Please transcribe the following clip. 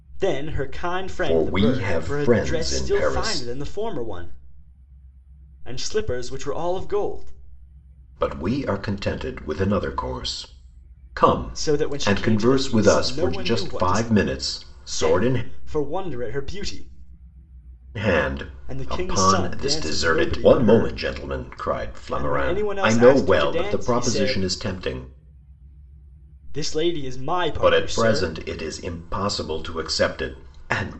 Then her kind friend the bird had for a dress still finer than the former one, and slippers which were all of gold. But we are contented with another course. Come, so that when she and converse with us for just 5 minutes, sword in hand, for wonder at her beauty. And the king's upon this deserted... One moment, gentlemen, cried Flamarens. I know well that the proposition is tempting. This lady is my partner, but at present it is impossible to accept it. And